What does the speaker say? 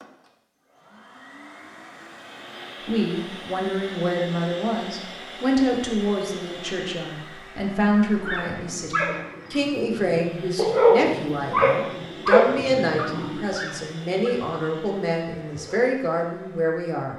We, wondering where the mother was, went out towards the churchyard and found her quietly sitting. King Ephraim, whose nephew I am, dubbed me a knight in the presence of many honorable men in this very garden where we are.